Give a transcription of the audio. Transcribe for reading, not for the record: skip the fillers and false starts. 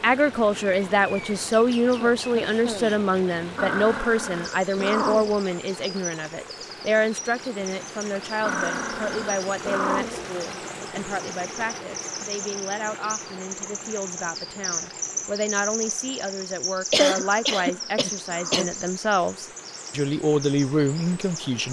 Agriculture is that which is so universally understood among them that no person, either man or woman, is ignorant of it. They are instructed in it from their childhood, partly by what they learn at school, and partly by practice, they being let out often into the fields about the town, where they not only see others at work, but are likewise exercised in it themselves. Usually orderly room in confusion